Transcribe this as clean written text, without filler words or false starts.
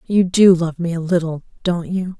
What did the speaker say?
You do love me a little, don't you?